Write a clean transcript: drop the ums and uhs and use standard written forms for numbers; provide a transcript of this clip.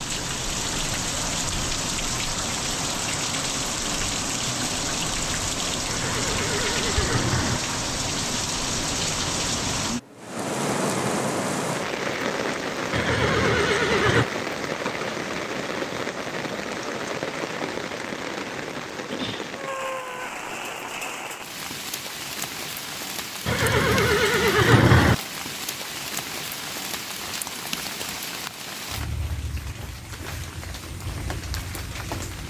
(no speech)